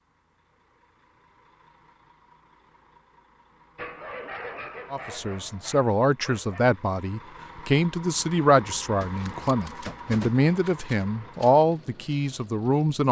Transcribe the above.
Officers and several archers of that body came to the city registrar named Clement, and demanded of him all the keys of the rooms and